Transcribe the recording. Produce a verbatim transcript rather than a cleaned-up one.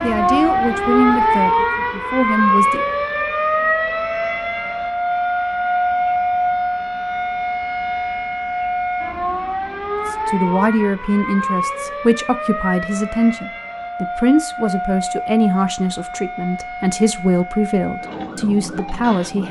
The idea which William the Third put before him was the to the wider European interests which occupied his attention. The prince was opposed to any harshness of treatment, and his will prevailed to use the powers he